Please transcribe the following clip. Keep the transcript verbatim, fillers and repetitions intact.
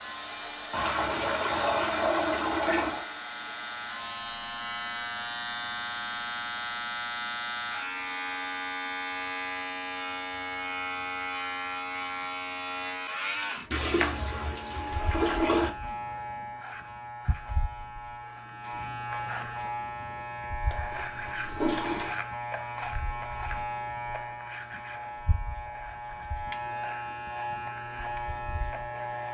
(no speech)